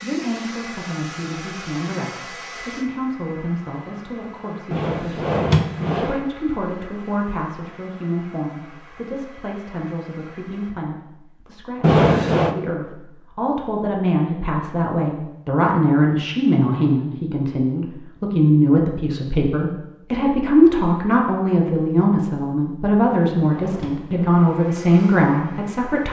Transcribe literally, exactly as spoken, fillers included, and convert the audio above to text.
Ring-A took second as previously scanned the rest, taking counsel with himself as to what course he should pursue. The branch contorted to afford passage for a human form, the displaced tendrils of a creeping plant, the scratched surface of the earth, all told that a man had passed that way. "The writin' air in a shemale hand," he continued, looking anew at the piece of paper. It had become the talk not only of the Leeona settlement, but of others more distant, that had gone over the same ground at separate